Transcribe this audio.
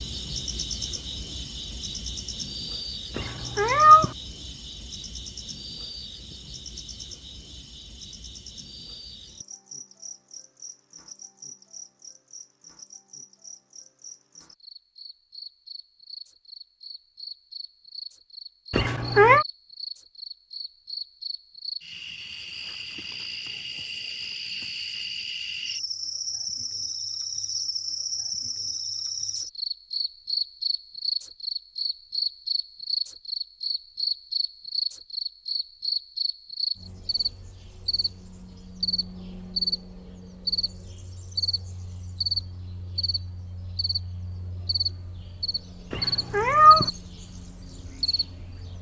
(no speech)